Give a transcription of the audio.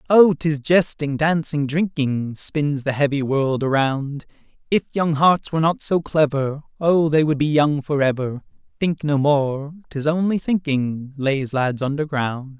Oh, 'tis jesting, dancing, drinking, spins the heavy world around. If young hearts were not so clever, oh, they would be young forever. Think no more, 'tis only thinking lays lads underground.